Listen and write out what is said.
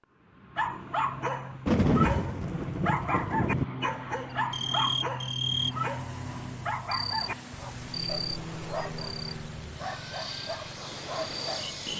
(no speech)